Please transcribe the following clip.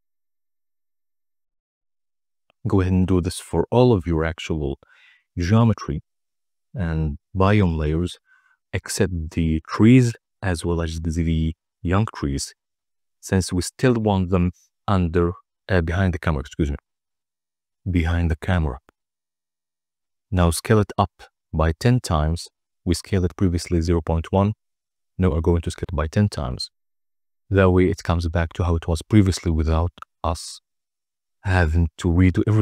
Go ahead and do this for all of your actual geometry and biome layers, except the trees as well as the young trees, since we still want them under behind the camera, behind the camera. Now scale it up by 10 times. We scaled it previously 0.1. Now we're going to scale it by 10 times. That way it comes back to how it was previously without us having to redo everything.